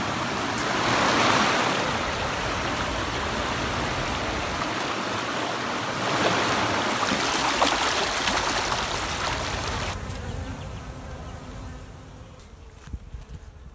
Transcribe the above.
(no speech)